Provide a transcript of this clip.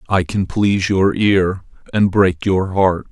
I can please your ear and break your heart.